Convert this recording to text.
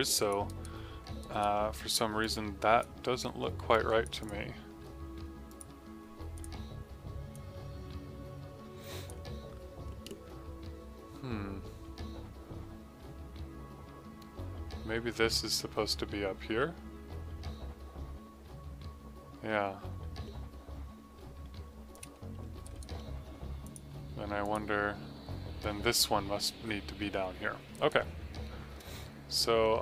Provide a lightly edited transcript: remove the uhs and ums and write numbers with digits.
So for some reason that doesn't look quite right to me. Maybe this is supposed to be up here? Yeah. Then I wonder, then this one must need to be down here. Okay. So